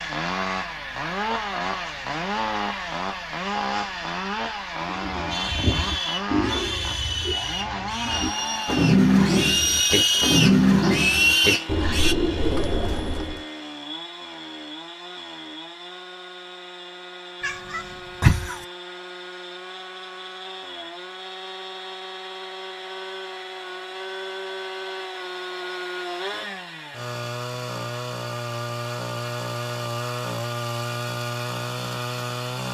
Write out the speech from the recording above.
(no speech)